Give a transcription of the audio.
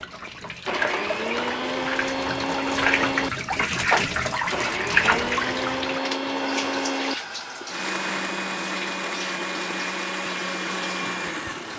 (no speech)